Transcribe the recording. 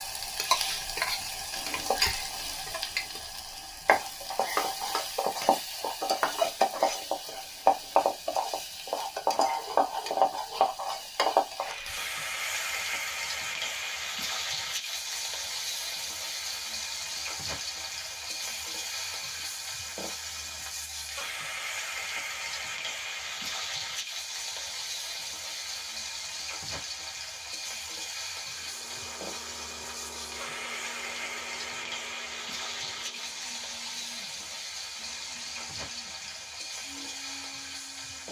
(no speech)